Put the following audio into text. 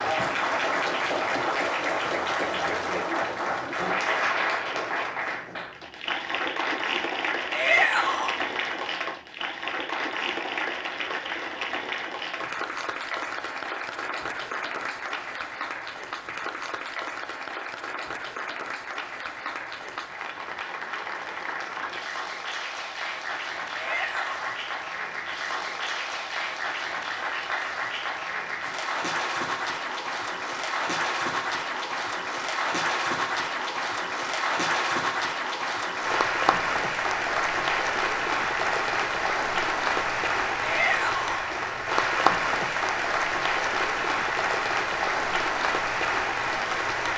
(no speech)